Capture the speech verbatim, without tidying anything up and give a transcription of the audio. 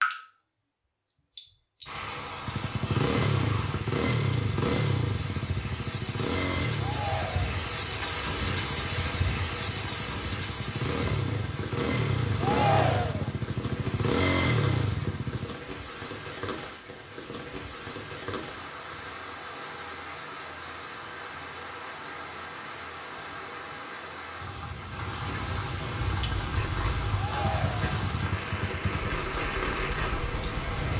(no speech)